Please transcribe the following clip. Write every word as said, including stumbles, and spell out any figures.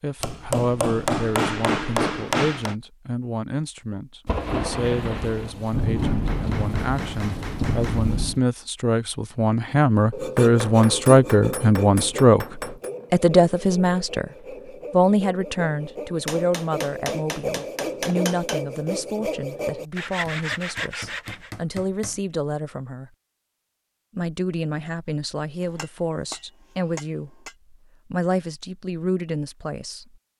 If, however, there is one principal agent and one instrument, we say that there is one agent and one action, as when the smith strikes with one hammer, there is one striker and one stroke. At the death of his master, Volney had returned to his widowed mother at Mobile, and knew nothing of the misfortune that had befallen his mistress, until he received a letter from her. My duty and my happiness lie here with the forest, and with you. My life is deeply rooted in this place.